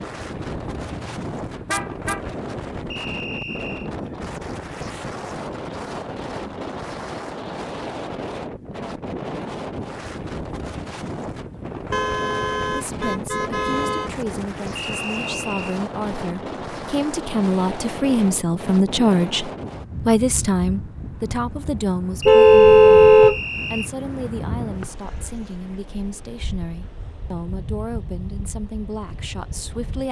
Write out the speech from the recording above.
This prince, accused of treason against his liege sovereign, Arthur, came to Camelot to free himself from the charge. By this time, the top of the dome was put underwater, and suddenly the island stopped sinking and became stationary. A door opened and something black shot swiftly